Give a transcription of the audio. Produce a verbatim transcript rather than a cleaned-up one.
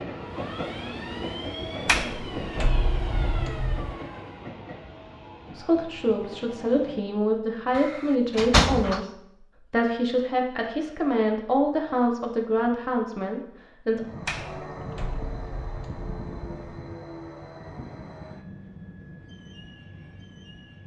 Scott troops should salute him with the highest military honors, that he should have at his command all the hounds of the Grand Huntsman, and